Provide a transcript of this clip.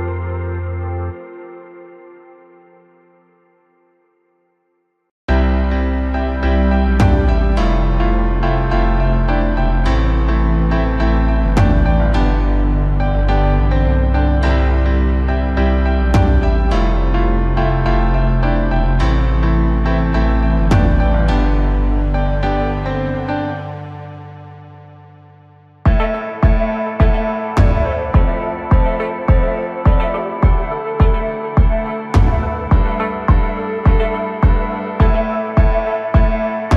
(no speech)